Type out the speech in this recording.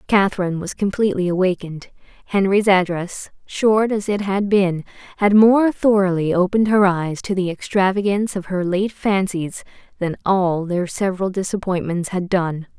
Catherine was completely awakened. Henry's address, short as it had been, had more thoroughly opened her eyes to the extravagance of her late fancies than all their several disappointments had done.